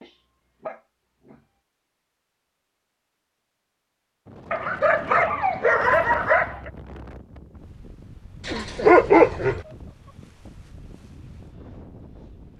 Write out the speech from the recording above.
(no speech)